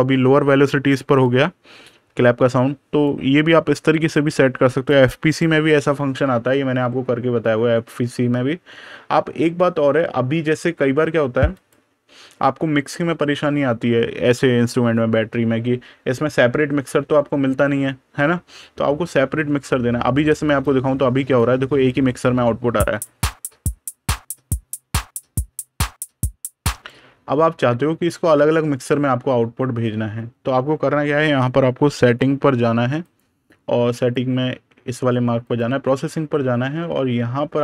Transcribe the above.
अभी lower velocities पर हो गया क्लैप का साउंड। तो ये भी आप इस तरीके से भी सेट कर सकते हो। FPC में भी ऐसा फंक्शन आता है, ये मैंने आपको करके बताया हुआ है FPC में भी। आप एक बात और है, अभी जैसे कई बार क्या होता है आपको मिक्सिंग में परेशानी आती है ऐसे इंस्ट्रूमेंट में, बैटरी में, कि इसमें सेपरेट मिक्सर तो आपको मिलता नहीं है ना, तो आपको सेपरेट मिक्सर देना है। अभी जैसे मैं आपको दिखाऊं तो अभी क्या हो रहा है, देखो एक ही मिक्सर में आउटपुट आ रहा है। अब आप चाहते हो कि इसको अलग अलग मिक्सर में आपको आउटपुट भेजना है, तो आपको करना क्या है, यहाँ पर आपको सेटिंग पर जाना है और सेटिंग में इस वाले मार्क पर जाना है, प्रोसेसिंग पर जाना है और यहाँ पर